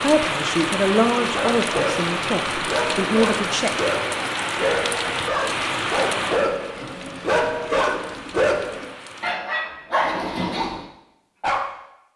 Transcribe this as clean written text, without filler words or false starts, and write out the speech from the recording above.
She had a large orifice in the top in order to check.